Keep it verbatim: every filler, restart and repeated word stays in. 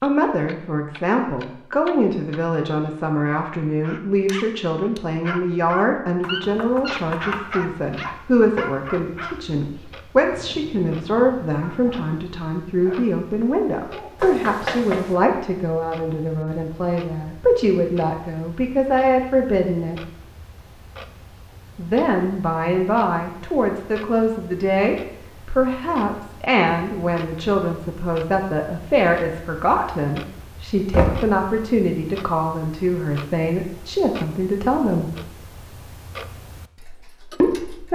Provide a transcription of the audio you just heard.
A mother, for example, going into the village on a summer afternoon, leaves her children playing in the yard under the general charge of Susan, who is at work in the kitchen, whence she can observe them from time to time through the open window. Perhaps you would have liked to go out into the road and play there, but you would not go because I had forbidden it. Then, by and by, towards the close of the day, perhaps, and when the children suppose that the affair is forgotten, she takes an opportunity to call them to her, saying she has something to tell them.